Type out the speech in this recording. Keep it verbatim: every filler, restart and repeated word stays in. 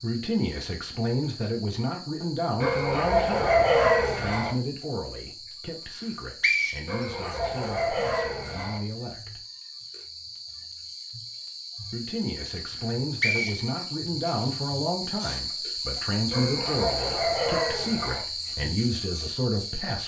Rutinius explains that it was not written down for a long time, transmitted orally, kept secret, and used as a sort of password among the elect. Rutinius explains that it was not written down for a long time, but transmitted orally, kept secret, and used as a sort of password.